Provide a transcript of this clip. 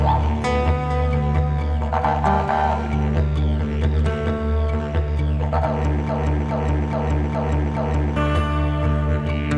(no speech)